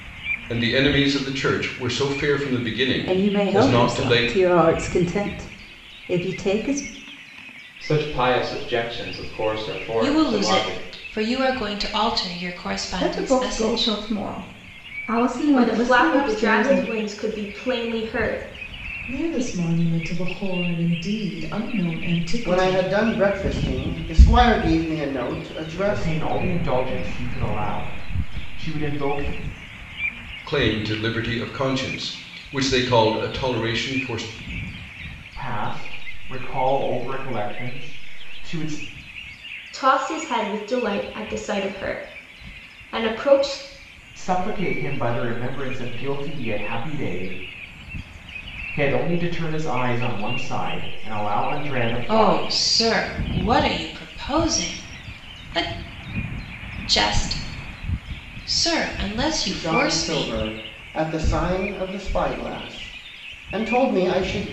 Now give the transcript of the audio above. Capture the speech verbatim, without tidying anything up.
And the enemies of the church were so fair from the beginning and you may help as not to lay to your heart's content. If you take us... Such pious objections, of course, are foreign. You will lose it, for you are going to alter your correspondence message. Tomorrow. Alison, where the flap of the dragon's wings could be plainly heard. Near this monument of a horrid, indeed, unknown antiquity. When I had done breakfasting, the squire gave me a note addressed... Obtain all the indulgence she could allow. She would invoke claim to liberty of conscience, which they called a toleration for past, recall old recollections. She would toss his head with delight at the sight of her, and approach supplicate him by the remembrance of guilty yet happy days. He had only to turn his eyes on one side and allow Andrea to fly. Oh, sir, what are you proposing? A jest? Sir, unless you force me... At the sign of the spyglass, and told me I should